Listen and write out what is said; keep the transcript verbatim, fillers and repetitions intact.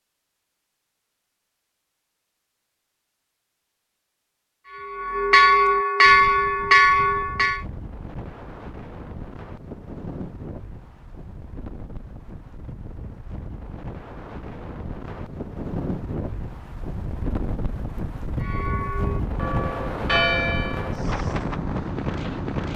(no speech)